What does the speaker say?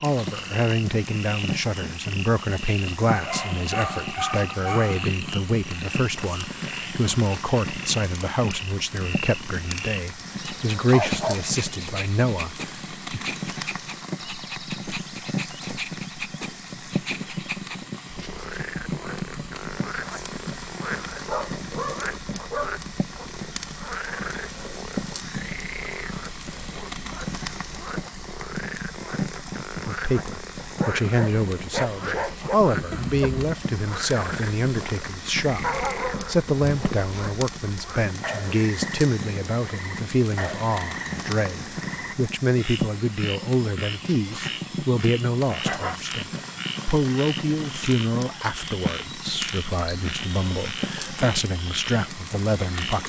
Oliver, having taken down the shutters and broken a pane of glass in his effort to stagger away beneath the weight of the first one to a small court at the side of the house in which they were kept during the day, was graciously assisted by Noah. Paper, which he handed over to Sowerby. Oliver, being left to himself in the undertaker's shop, set the lamp down on a workman's bench and gazed timidly about him with a feeling of awe and dread, which many people a good deal older than he will be at no loss to understand. "Parochial funeral afterwards," replied Mr. Bumble, fastening the strap of the leathern pocket